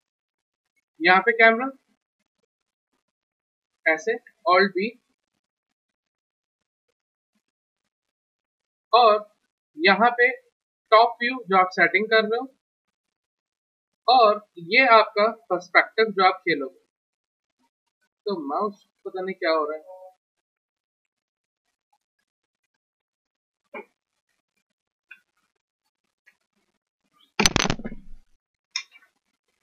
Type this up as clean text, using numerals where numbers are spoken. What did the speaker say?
यहाँ पे कैमरा ऐसे Alt B, और यहाँ पे टॉप व्यू जो आप सेटिंग कर रहे हो, और ये आपका पर्सपेक्टिव जो आप खेलोगे। तो माउस पता नहीं क्या हो रहा है,